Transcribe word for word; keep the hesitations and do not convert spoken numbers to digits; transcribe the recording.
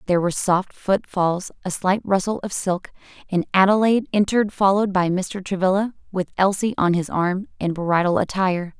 There were soft footfalls, a slight rustle of silk, and Adelaide entered, followed by Mister Travilla, with Elsie on his arm, in bridal attire.